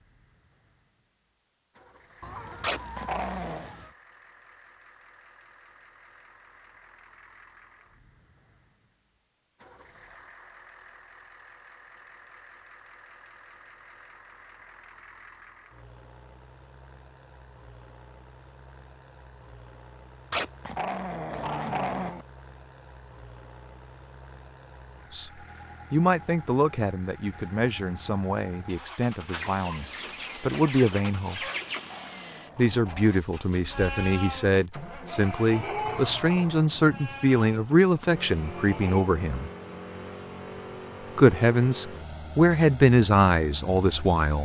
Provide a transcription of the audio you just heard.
You might think to look at him that you could measure in some way the extent of his vileness, but it would be a vain hope. "These are beautiful to me, Stephanie," he said, simply, a strange uncertain feeling of real affection creeping over him. Good heavens, where had been his eyes all this while?